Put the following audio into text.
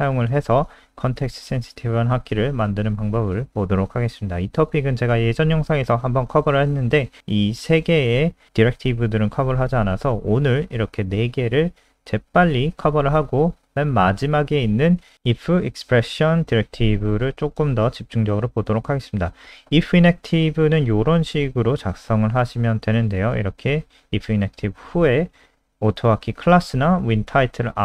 사용을 해서 컨텍스트 센시티브한 하키를 만드는 방법을 보도록 하겠습니다. 이 토픽은 제가 예전 영상에서 한번 커버를 했는데 이 3개의 디렉티브들은 커버를 하지 않아서 오늘 이렇게 4개를 재빨리 커버를 하고 맨 마지막에 있는 if expression 디렉티브를 조금 더 집중적으로 보도록 하겠습니다. if inactive는 이런 식으로 작성을 하시면 되는데요. 이렇게 if inactive 후에 오토하키 클래스나 win 타이틀